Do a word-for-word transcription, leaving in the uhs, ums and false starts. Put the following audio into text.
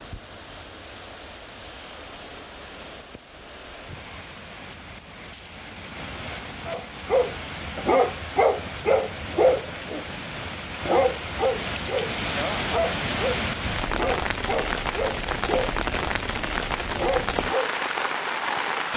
(no speech)